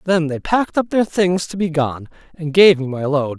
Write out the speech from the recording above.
Then they packed up their things to be gone, and gave me my load.